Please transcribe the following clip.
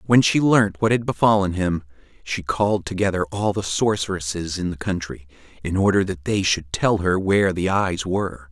When she learnt what had befallen him, she called together all the sorceresses in the country, in order that they should tell her where the eyes were.